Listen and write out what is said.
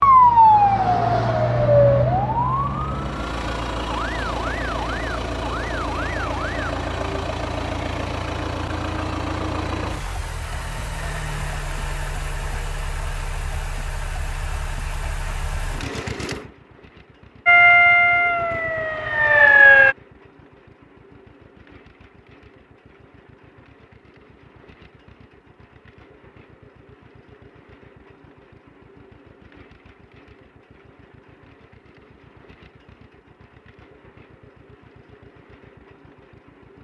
(no speech)